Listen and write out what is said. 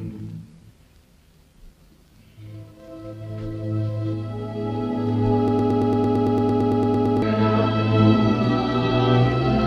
(no speech)